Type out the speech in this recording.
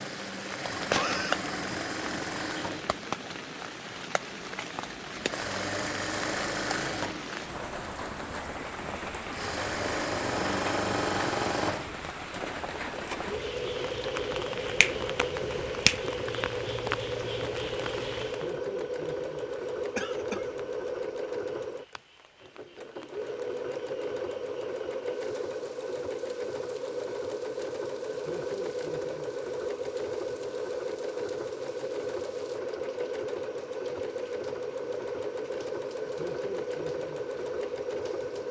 (no speech)